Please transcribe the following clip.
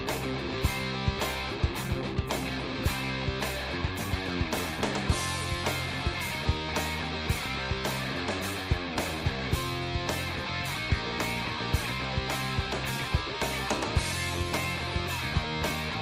(no speech)